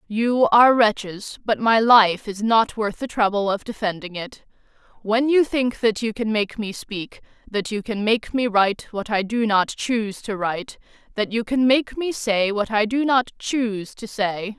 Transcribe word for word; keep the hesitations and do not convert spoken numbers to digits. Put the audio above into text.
You are wretches, but my life is not worth the trouble of defending it. When you think that you can make me speak, that you can make me write what I do not choose to write, that you can make me say what I do not choose to say,